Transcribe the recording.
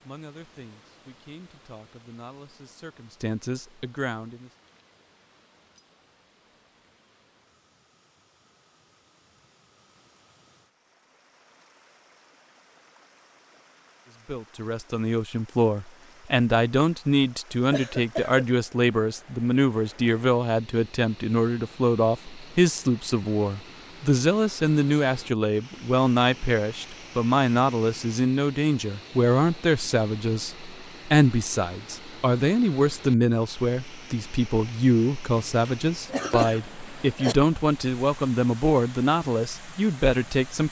Among other things, we came to talk of the Nautilus's circumstances aground in the built to rest on the ocean floor, and I don't need to undertake the arduous labors, the maneuvers d'Urville had to attempt in order to float off his sloops of war. The Zealous and the new Astrolabe well nigh perished, but my Nautilus is in no danger. Where aren't there savages? And besides, are they any worse than men elsewhere, these people you call savages? Why, if you don't want to welcome them aboard the Nautilus, you'd better take some